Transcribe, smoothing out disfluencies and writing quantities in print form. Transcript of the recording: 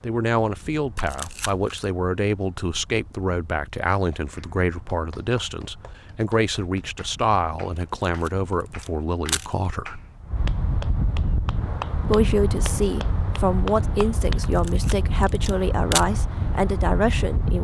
They were now on a field path by which they were able to escape the road back to Allington for the greater part of the distance, and Grace had reached a stile and had clambered over it before Lily had caught her. Wish you to see from what instincts your mistake habitually arises and the direction in